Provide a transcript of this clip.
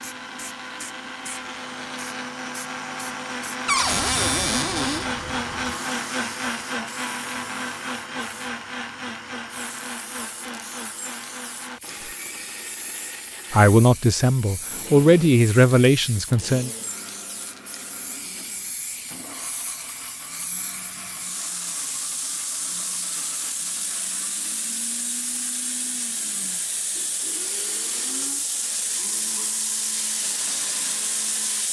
I will not dissemble. Already his revelations concern